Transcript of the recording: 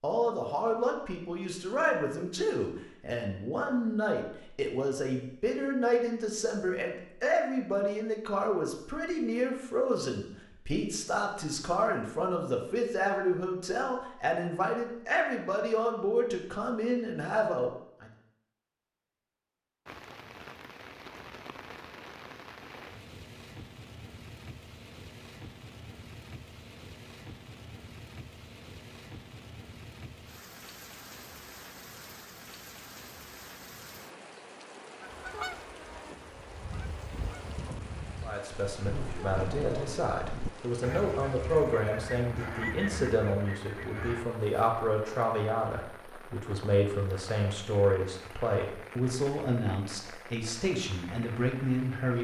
all of the hard luck people used to ride with him too. And one night, it was a bitter night in December, and everybody in the car was pretty near frozen. Pete stopped his car in front of the 5th Avenue Hotel and invited everybody on board to come in and have a... specimen of humanity at his side. There was a note on the program saying that the incidental music would be from the opera Traviata, which was made from the same story as the play. Whistle announced a station, and the brakeman hurried